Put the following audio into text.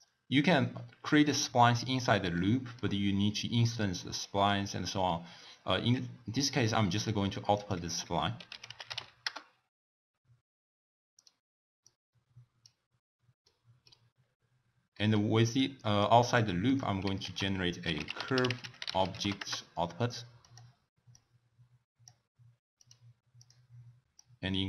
You can create a splines inside the loop, but you need to instance the splines and so on. In this case, I'm just going to output the spline. And with it outside the loop, I'm going to generate a curve object output. And